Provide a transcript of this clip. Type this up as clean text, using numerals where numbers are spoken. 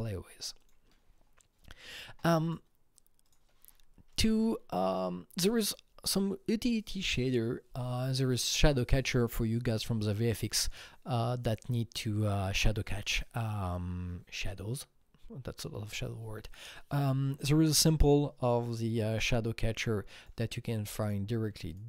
Airways. There is some utility shader. There is shadow catcher for you guys from the VFX that need to shadow catch shadows. That's a lot of shadow word. There is a sample of the shadow catcher that you can find directly